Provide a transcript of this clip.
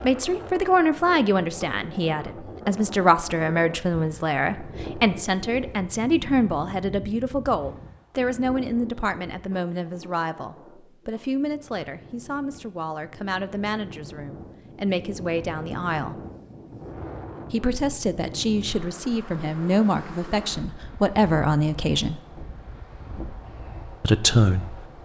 Made straight for the corner flag, you understand," he added, as Mr. Rossiter emerged from his lair, and centered, and Sandy Turnbull headed a beautiful goal. There was no one in the department at the moment of his arrival, but a few minutes later he saw Mr. Waller come out of the manager's room and make his way down the aisle. He protested that she should receive from him no mark of affection whatever on the occasion. But a tone